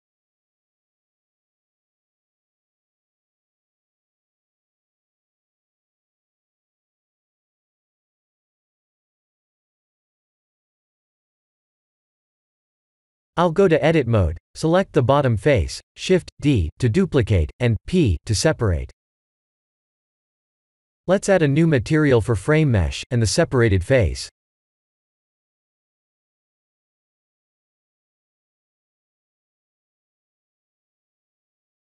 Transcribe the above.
I'll go to Edit Mode, select the bottom face, Shift-D, to duplicate, and P, to separate. Let's add a new material for frame mesh, and the separated face.